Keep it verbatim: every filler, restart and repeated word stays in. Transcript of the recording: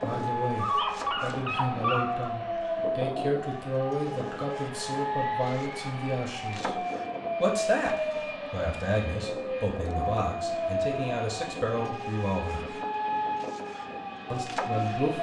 By the way, everything later. Take care to throw away the cup of syrup of violets in the ashes. What's that? Laughed Agnes, opening the box and taking out a six-barrel revolver. When Brooke